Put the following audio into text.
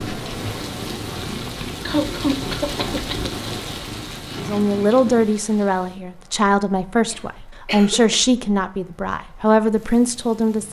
There's only a little dirty Cinderella here, the child of my first wife. I am sure she cannot be the bride. However, the prince told him to